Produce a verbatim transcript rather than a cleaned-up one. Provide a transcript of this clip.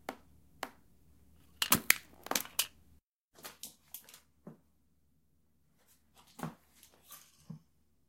(no speech)